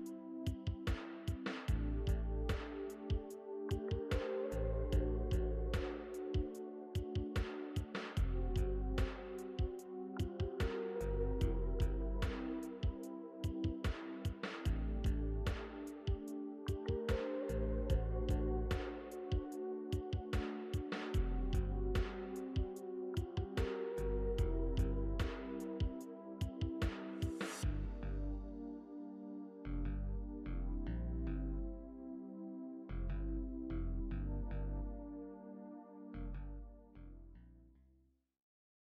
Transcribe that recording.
(no speech)